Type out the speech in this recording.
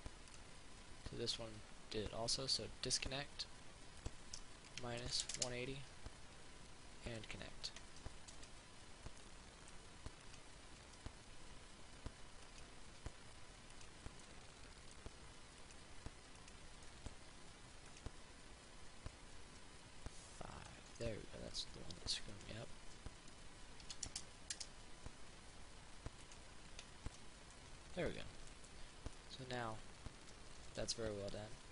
So this one did it also, so disconnect, minus 180, and connect. There we go, that's the one that's screwing me up. There we go. So now, that's very well done.